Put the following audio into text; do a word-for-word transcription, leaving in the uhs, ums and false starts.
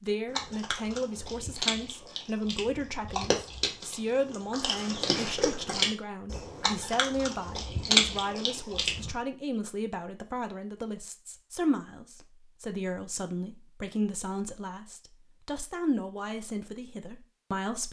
There, in a tangle of his horse's harness and of embroidered trappings, Sieur de la Montagne lay stretched upon the ground, and his cell nearby, and his riderless horse was trotting aimlessly about at the farther end of the lists. "Sir Miles," said the Earl suddenly, breaking the silence at last, "dost thou know why I sent for thee hither?" Miles